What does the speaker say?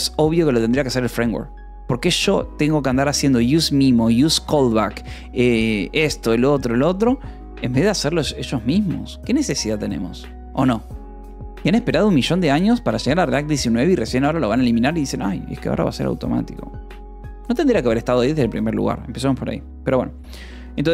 es obvio que lo tendría que hacer el framework. ¿Por qué yo tengo que andar haciendo use memo, use callback, esto, el otro, en vez de hacerlo ellos mismos? ¿Qué necesidad tenemos? ¿O no? Y han esperado 1 millón de años para llegar a React 19 y recién ahora lo van a eliminar y dicen, ay, es que ahora va a ser automático. No tendría que haber estado ahí desde el primer lugar. Empezamos por ahí. Pero bueno.